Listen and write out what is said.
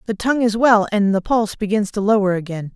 The tongue as well, and the pulse begins to lower again.